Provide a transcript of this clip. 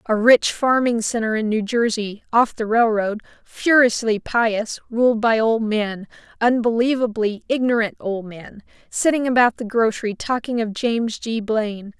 a rich farming center in New Jersey, off the railroad, furiously pious, ruled by old men, unbelievably ignorant old men, sitting about the grocery talking of James G. Blaine,